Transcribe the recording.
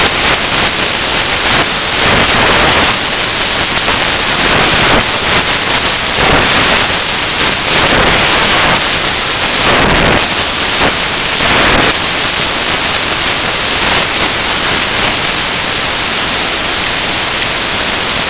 (no speech)